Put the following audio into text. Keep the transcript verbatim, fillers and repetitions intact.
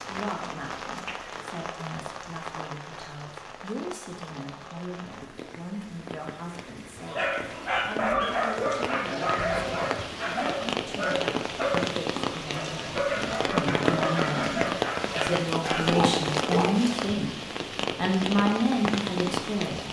Rock Mountain, said Alice bluffly to Charles. You're sitting in a corner with one of your husband's safe, and you're going to your creation is the new thing, and my men have experience.